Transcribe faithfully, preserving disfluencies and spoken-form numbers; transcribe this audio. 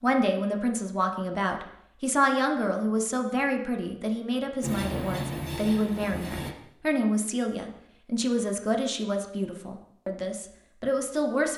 One day, when the prince was walking about, he saw a young girl who was so very pretty that he made up his mind at once that he would marry her. Her name was Celia, and she was as good as she was beautiful. Heard this, but it was still worse